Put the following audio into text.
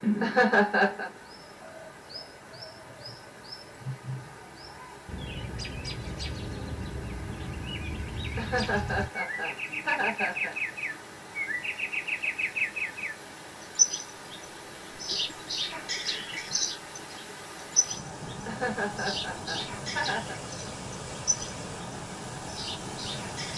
(no speech)